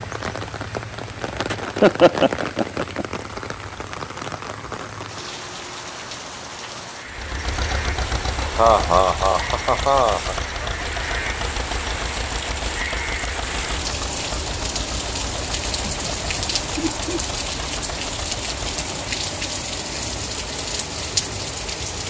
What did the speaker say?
Ha ha ha ha ha.